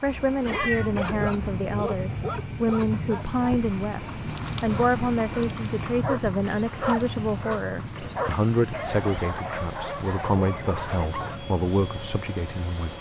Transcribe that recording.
Fresh women appeared in the harems of the elders, women who pined and wept, and bore upon their faces the traces of an unextinguishable horror. 100 segregated traps were the comrades thus held, while the work of subjugating them went